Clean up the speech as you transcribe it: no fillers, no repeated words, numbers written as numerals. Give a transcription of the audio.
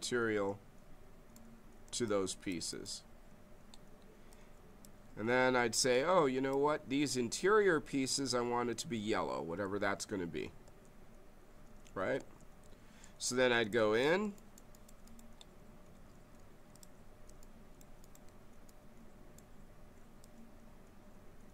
material to those pieces. And then I'd say, oh, you know what? These interior pieces, I want it to be yellow, whatever that's going to be. Right? So then I'd go in.